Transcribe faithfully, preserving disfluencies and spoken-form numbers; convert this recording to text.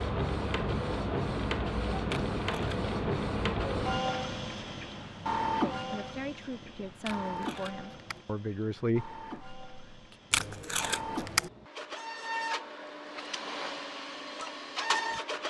And the fairy troop appeared suddenly before him. More vigorously.